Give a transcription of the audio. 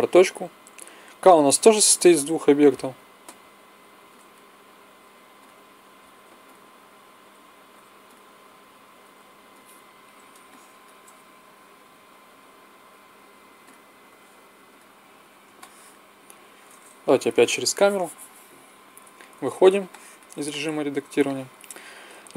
точку. К у нас тоже состоит из двух объектов. Давайте опять через камеру. Выходим из режима редактирования.